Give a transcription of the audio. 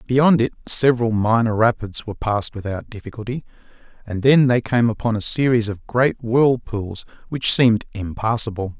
Beyond it, several minor rapids were passed without difficulty, and then they came upon a series of great whirlpools which seemed impassable.